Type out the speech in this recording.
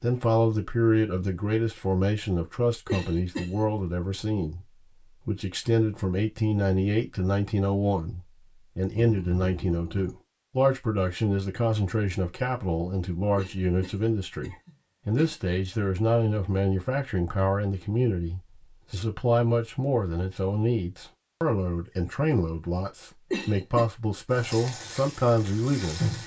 Then followed the period of the greatest formation of trust companies the world had ever seen, which extended from 1898 to 1901 and ended in 1902. Large production is the concentration of capital into large units of industry. In this stage, there is not enough manufacturing power in the community to supply much more than its own needs. Carload and trainload lots make possible special, sometimes illegal,